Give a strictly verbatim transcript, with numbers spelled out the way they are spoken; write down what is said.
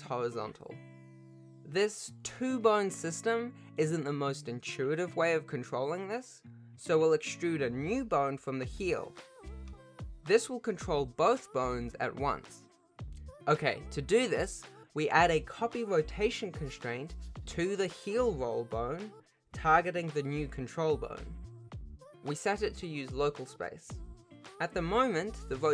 horizontal. This two-bone system isn't the most intuitive way of controlling this, so we'll extrude a new bone from the heel. This will control both bones at once. Okay, to do this, we add a copy rotation constraint to the heel roll bone, targeting the new control bone. We set it to use local space. At the moment, the